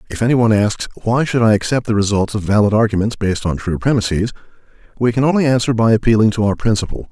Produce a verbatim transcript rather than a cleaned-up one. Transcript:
If anyone asks, why should I accept the results of valid arguments based on true premises, we can only answer by appealing to our principle.